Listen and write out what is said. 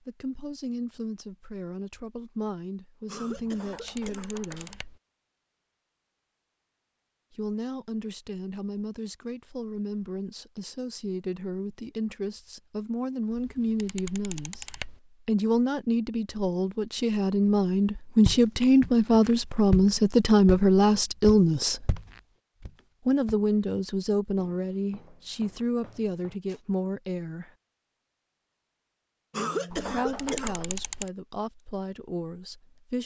The composing influence of prayer on a troubled mind was something that she had heard of. You will now understand how my mother's grateful remembrance associated her with the interests of more than one community of nuns. And you will not need to be told what she had in mind when she obtained my father's promise at the time of her last illness. One of the windows was open already. She threw up the other to get more air. Proudly housed by the oft-plied oars,